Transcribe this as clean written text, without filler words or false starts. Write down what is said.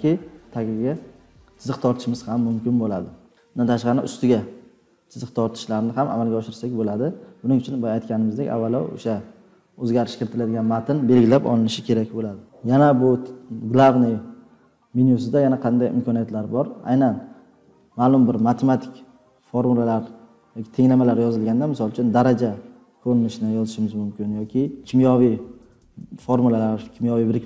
tagiga chiziq tortishimiz ham mumkin bo'ladi. Bundan tashqari ustiga chiziq tortishlarni ham amalga oshirsak bo'ladi. Buning uchun boya aytganimizdek, avvalo o'sha o'zgarish kiritiladigan matn belgilab olinishi kerak bo'ladi. Yana bu glavniy menyusida yana qanday imkoniyatlar bor? Aynan ma'lum bir matematik formulalar yoki tenglamalar yozilganda, misol uchun daraja ko'rinishini yozishimiz mumkin yoki kimyoviy formulalar, kimyoviy